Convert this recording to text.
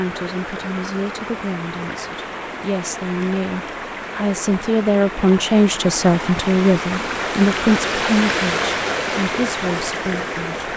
mounted and putting his ear to the ground, answered, "Yes, they are near." Hyacinthia thereupon changed herself into a river, and the Prince became a bridge, and his voice grew good.